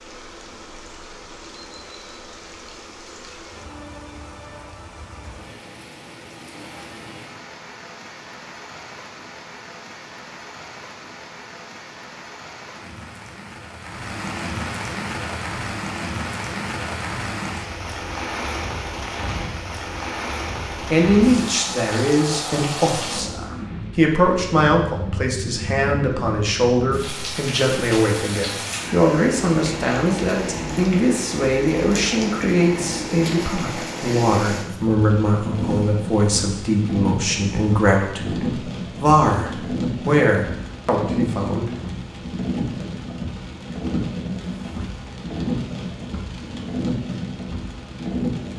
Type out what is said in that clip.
And in each there is an officer. He approached my uncle, placed his hand upon his shoulder, and gently awakened him. Your Grace understands that in this way the ocean creates a department. Water, murmured my uncle in a voice of deep emotion and gratitude. Var, where? Oh, to be found.